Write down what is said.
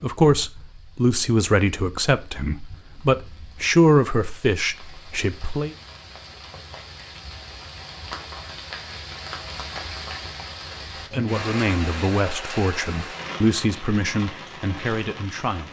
Of course, Lucy was ready to accept him, but sure of her fish, she played. And what remained of the West fortune, Lucy's permission, and carried it in triumph